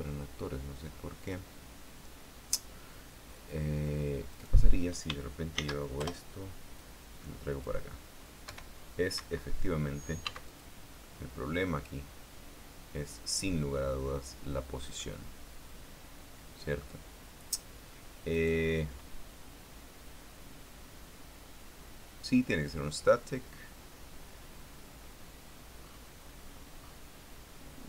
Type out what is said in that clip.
eran actores, no sé por qué. ¿Qué pasaría si de repente yo hago esto y lo traigo para acá? Es efectivamente el problema aquí, es sin lugar a dudas la posición, ¿cierto? Sí, tiene que ser un static.